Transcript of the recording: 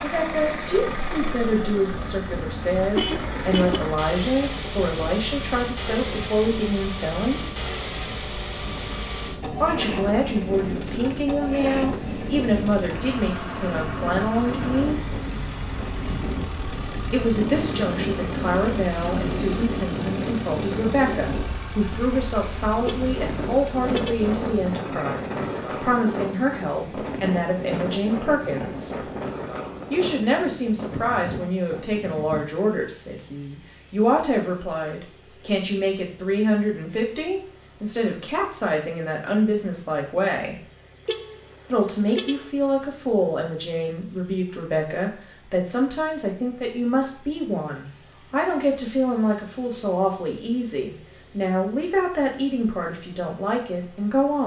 Rebecca, do you think we'd better do as the circular says and let Elisha try the soap before we begin selling? Aren't you glad you wore your pink in your gown, even if Mother did make you put on flannel underneath? It was at this juncture that Clara Bell and Susan Simpson consulted Rebecca, who threw herself solidly and wholeheartedly into the enterprise, promising her help and that of Emma Jane Perkins. "You should never seem surprised when you have taken a large order," said he. "You ought to have replied, 'Can't you make it 350?' instead of capsizing in that unbusinesslike way." "It'll to make you feel like a fool, Emma Jane," rebuked Rebecca, "that sometimes I think that you must be one. I don't get to feeling like a fool so awfully easy. Now leave out that eating part if you don't like it, and go on."